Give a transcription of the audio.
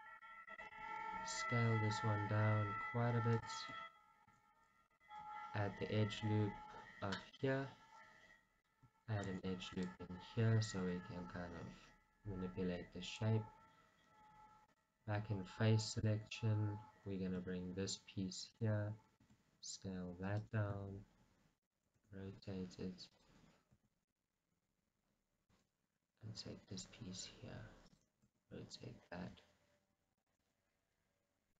Scale this one down quite a bit. Add the edge loop up here. Add an edge loop in here so we can kind of manipulate the shape. Back in face selection, we're going to bring this piece here, scale that down, rotate it, and take this piece here, rotate that.